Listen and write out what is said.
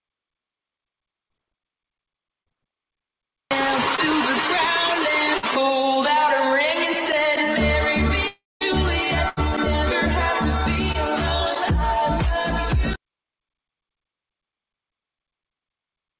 (no speech)